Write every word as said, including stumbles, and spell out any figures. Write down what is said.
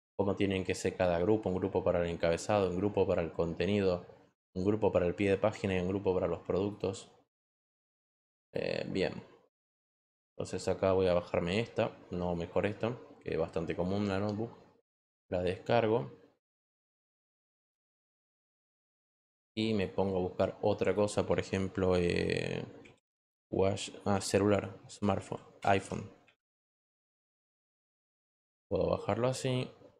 cómo tienen que ser cada grupo, un grupo para el encabezado, un grupo para el contenido, un grupo para el pie de página y un grupo para los productos. Eh, bien, entonces acá voy a bajarme esta, no mejor esta, que es bastante común la notebook. La descargo y me pongo a buscar otra cosa, por ejemplo, eh, watch, ah, celular, smartphone, iPhone. Puedo bajarlo así